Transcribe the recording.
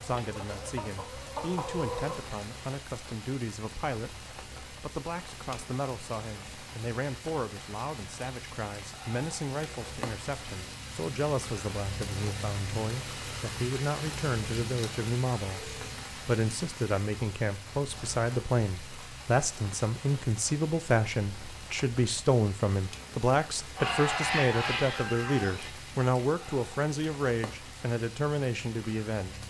Zanga did not see him, being too intent upon the unaccustomed duties of a pilot, but the blacks across the meadow saw him, and they ran forward with loud and savage cries, menacing rifles to intercept him. So jealous was the black of his newfound toy that he would not return to the village of Numabo, but insisted on making camp close beside the plane, lest in some inconceivable fashion it should be stolen from him. The blacks, at first dismayed at the death of their leader, were now worked to a frenzy of rage and a determination to be avenged.